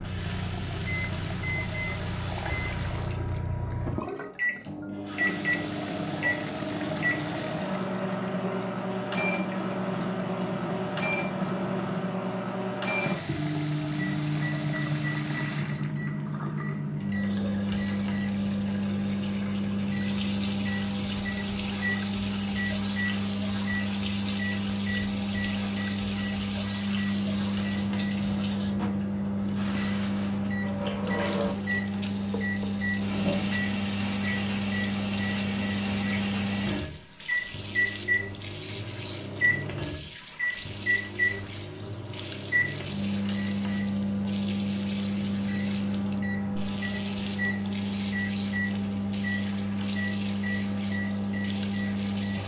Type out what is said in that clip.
(no speech)